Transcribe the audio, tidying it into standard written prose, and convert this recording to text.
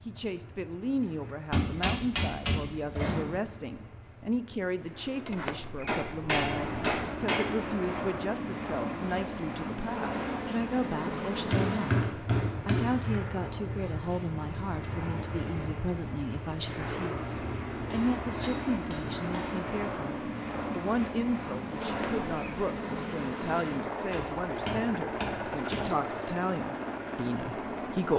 He chased Fidolini over half the mountainside while the others were resting, and he carried the chafing dish for a couple of miles because it refused to adjust itself nicely to the path. Could I go back, or should I not? I doubt he has got too great a hold on my heart for me to be easy presently if I should refuse. And yet this gypsy information makes me fearful. The one insult which she could not brook was for an Italian to fail to understand her when she talked Italian. Bino, he goes